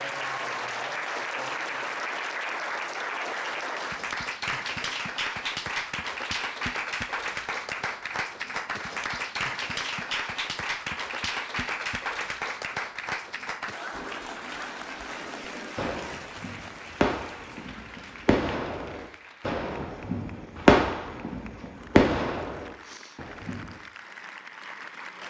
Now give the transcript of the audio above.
(no speech)